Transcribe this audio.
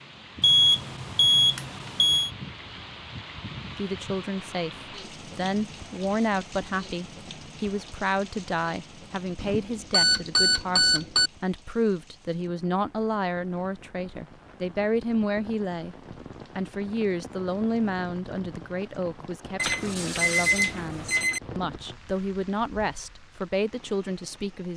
To the children safe. Then, worn out but happy, he was proud to die, having paid his debt to the good parson, and proved that he was not a liar nor a traitor. They buried him where he lay, and for years the lonely mound under the great oak was kept green by loving hands. Much, though he would not rest, forbade the children to speak of his